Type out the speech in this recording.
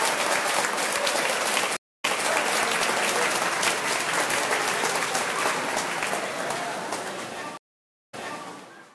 (no speech)